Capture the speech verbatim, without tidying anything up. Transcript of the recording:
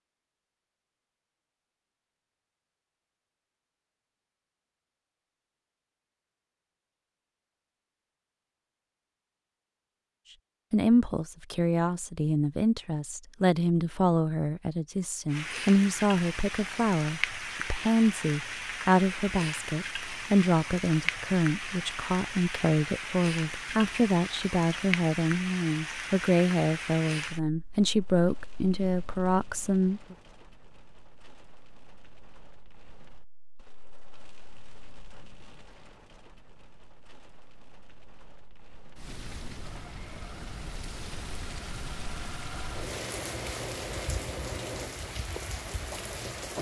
An impulse of curiosity and of interest led him to follow her at a distance, and he saw her pick a flower, a pansy, out of her basket, and drop it into the current, which caught and carried it forward. After that she bowed her head on her hands. Her grey hair fell over them, and she broke into a paroxysm